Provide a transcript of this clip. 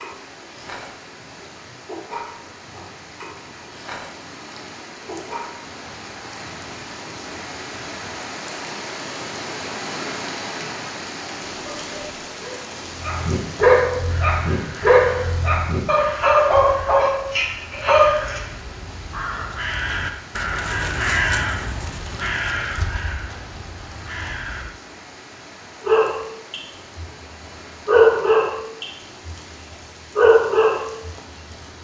(no speech)